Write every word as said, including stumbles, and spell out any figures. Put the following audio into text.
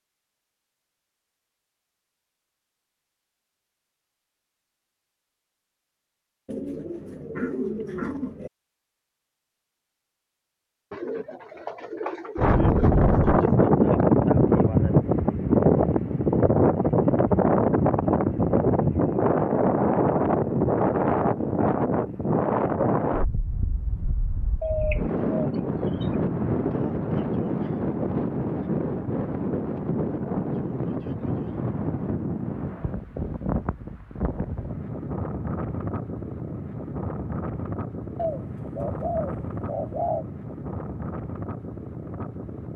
(no speech)